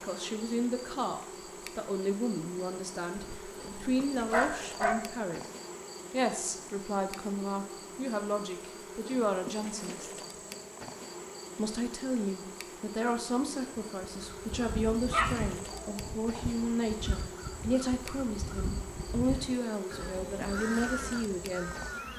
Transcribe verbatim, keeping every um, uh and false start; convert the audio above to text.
Because she was in the car, the only woman, you understand, between La Roche and Paris. Yes, replied Conrad, you have logic, but you are a Jansenist. Must I tell you that there are some sacrifices which are beyond the strength of poor human nature, and yet I promised him only two hours ago that I would never see you again.